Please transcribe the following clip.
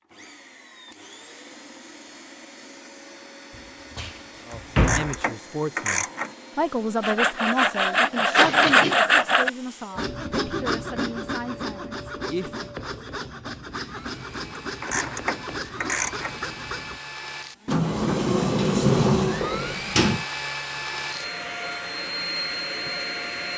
Amateur sportsman. Michael was up by this time also, ducking a sharp wind with 6 days in a saw. Peter studying the sign silence. Iffy.